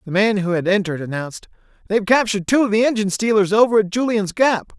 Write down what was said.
The man who had entered announced, "They've captured 2 of the engine stealers over at Julian's Gap."